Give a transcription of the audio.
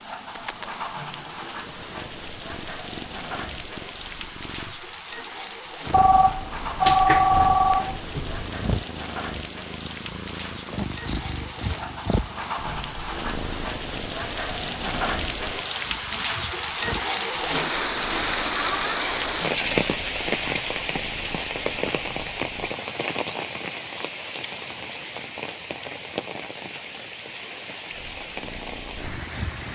(no speech)